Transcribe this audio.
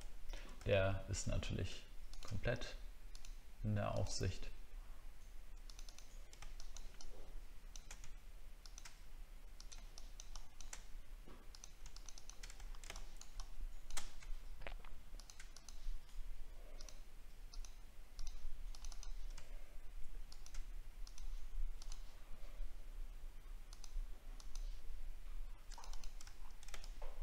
Der ist natürlich komplett in der Aufsicht.